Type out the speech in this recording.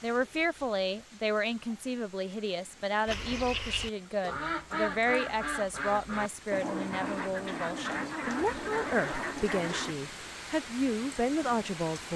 They were inconceivably hideous, but out of evil proceeded good. Their very excess wrought in my spirit an inevitable revulsion. What on earth, began she, have you been with Archibald for?